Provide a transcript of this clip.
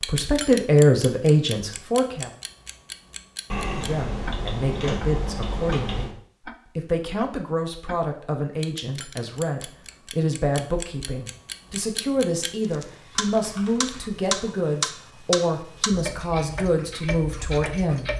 Prospective heirs of agents forecast and make their bids accordingly. If they count the gross product of an agent as rent, it is bad bookkeeping. To secure this, either he must move to get the goods, or he must cause goods to move toward him.